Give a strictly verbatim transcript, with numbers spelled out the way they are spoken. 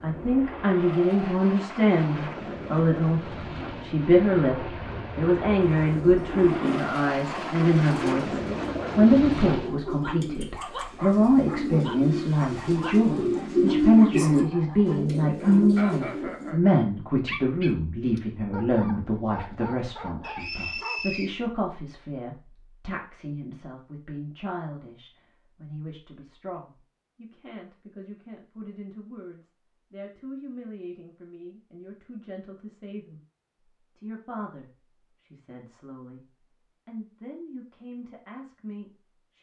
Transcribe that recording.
I think I'm beginning to understand a little. She bit her lip. There was anger and good truth in her eyes and in her voice. When the report was completed, Laurent experienced life with joy, which penetrated his being like new life. The man quitted the room, leaving her alone with the wife of the restaurant keeper. But he shook off his fear, taxing himself with being childish when he wished to be strong. You can't, because you can't put it into words. They are too humiliating for me, and you're too gentle to say them. To your father, she said slowly. And then you came to ask me...